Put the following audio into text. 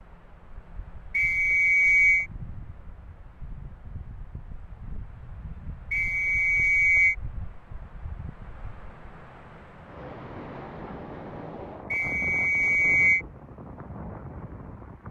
(no speech)